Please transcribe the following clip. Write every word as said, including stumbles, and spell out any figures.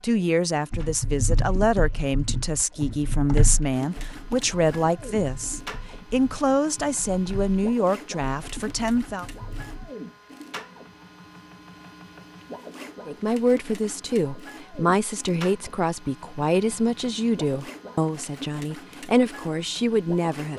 Two years after this visit, a letter came to Tuskegee from this man, which read like this: "Enclosed, I send you a New York draft for ten thousand dollars. Take my word for this, too. My sister hates Crosby quite as much as you do." "Oh," said Johnny, "and of course she would never have